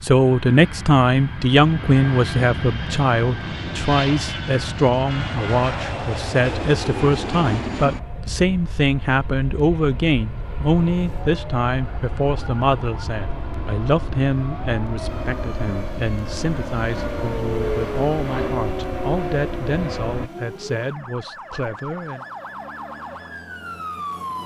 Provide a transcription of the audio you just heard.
So the next time the young queen was to have a child, twice as strong a watch was set as the first time, but the same thing happened over again, only this time her foster mother said, "I loved him and respected him and sympathized with you with all my heart." All that Denizal had said was clever and